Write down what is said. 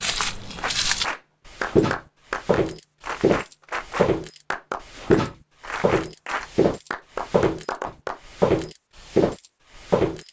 (no speech)